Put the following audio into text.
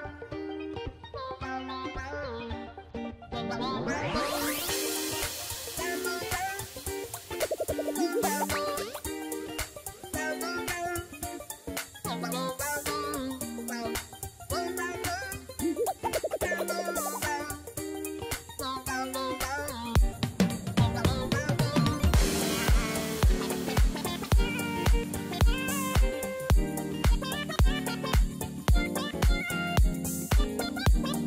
(no speech)